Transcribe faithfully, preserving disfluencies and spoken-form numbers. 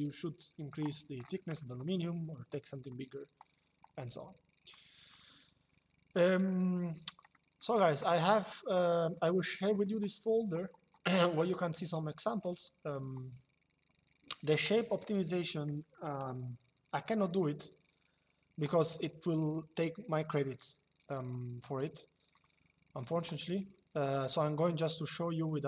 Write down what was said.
You should increase the thickness of the aluminium or take something bigger, and so on. Um, so guys, I have uh, I will share with you this folder where you can see some examples. Um, the shape optimization, um, I cannot do it because it will take my credits um, for it, unfortunately. Uh, so I'm going just to show you with